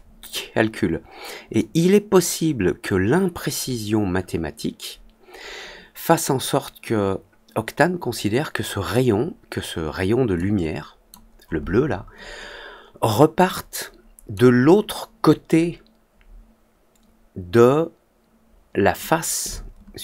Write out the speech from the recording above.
calcul. Et il est possible que l'imprécision mathématique fasse en sorte que Octane considère que ce rayon de lumière, le bleu là, reparte de l'autre côté de la face